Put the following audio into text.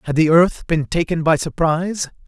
Had the earth been taken by surprise?